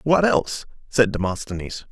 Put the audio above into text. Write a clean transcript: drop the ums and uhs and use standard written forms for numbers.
"What else?" said Demosthenes.